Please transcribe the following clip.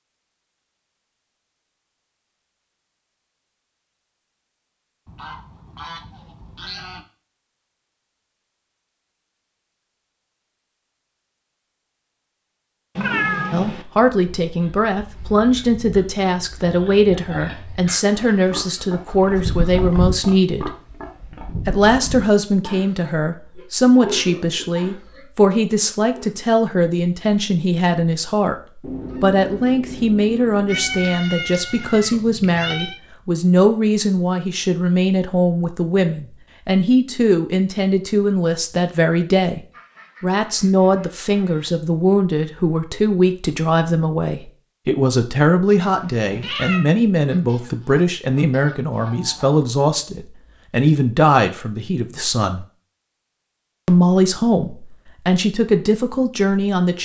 Hardly taking breath, plunged into the task that awaited her and sent her nurses to the quarters where they were most needed. At last her husband came to her, somewhat sheepishly, for he disliked to tell her the intention he had in his heart. But at length he made her understand that just because he was married was no reason why he should remain at home with the women, and he too intended to enlist that very day. Rats gnawed the fingers of the wounded who were too weak to drive them away. It was a terribly hot day, and many men in both the British and the American armies fell exhausted and even died from the heat of the sun. Molly's home, and she took a difficult journey on the